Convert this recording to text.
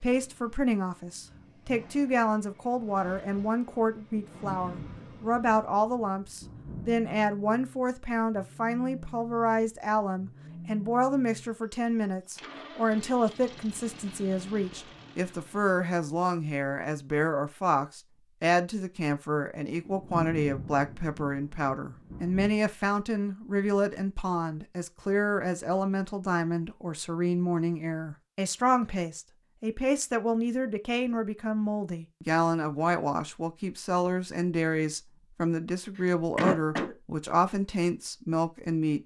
Paste for printing office. Take 2 gallons of cold water and 1 quart wheat flour. Rub out all the lumps, then add 1/4 pound of finely pulverized alum and boil the mixture for 10 minutes or until a thick consistency is reached. If the fur has long hair, as bear or fox, add to the camphor an equal quantity of black pepper in powder. And many a fountain, rivulet, and pond, as clear as elemental diamond or serene morning air. A strong paste. A paste that will neither decay nor become moldy. A gallon of whitewash will keep cellars and dairies from the disagreeable odor which often taints milk and meat.